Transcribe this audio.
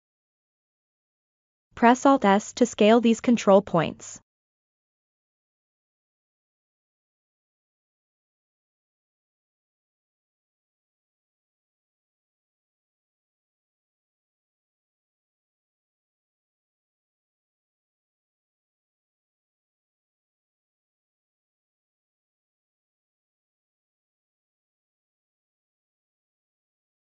Press Alt-S to scale these control points.